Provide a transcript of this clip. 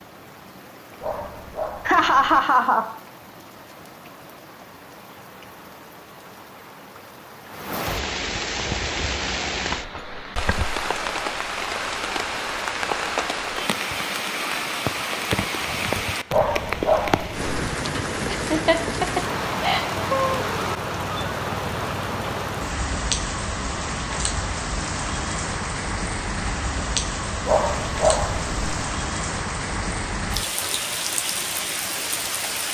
Ha ha ha ha ha.